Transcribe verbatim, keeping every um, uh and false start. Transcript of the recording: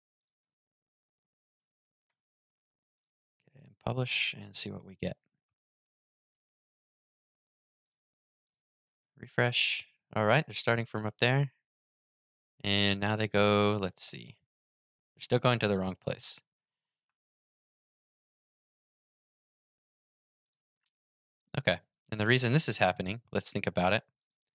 Okay, and publish and see what we get. Refresh. All right, they're starting from up there. And now they go, let's see. They're still going to the wrong place. Okay, and the reason this is happening, let's think about it.